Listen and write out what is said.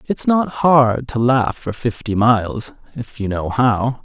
It's not hard to laugh for 50 miles, if you know how.